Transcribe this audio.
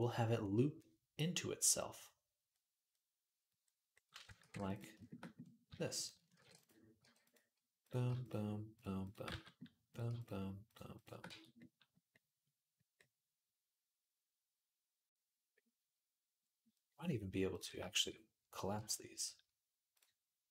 we'll have it loop into itself like this. Boom, boom, boom, boom, boom, boom, boom, boom. Might even be able to actually collapse these.